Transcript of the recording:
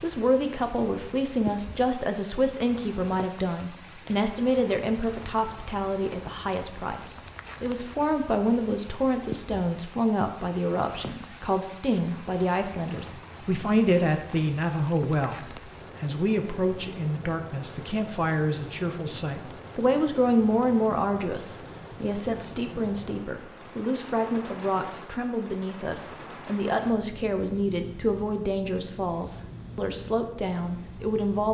This worthy couple were fleecing us just as a Swiss innkeeper might have done, and estimated their imperfect hospitality at the highest price. It was formed by one of those torrents of stones flung up by the eruptions, called Sting by the Icelanders. We find it at the Navajo Well. As we approach in the darkness, the campfire is a cheerful sight. The way was growing more and more arduous, the ascent steeper and steeper. The loose fragments of rocks trembled beneath us, and the utmost care was needed to avoid dangerous falls. Sloped down, it would involve